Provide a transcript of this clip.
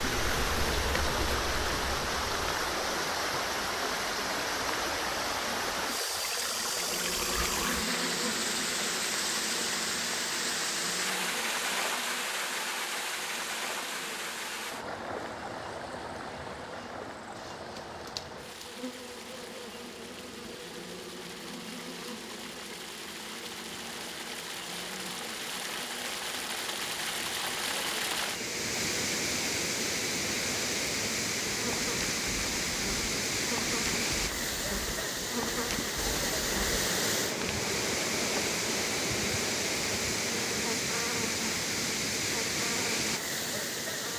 (no speech)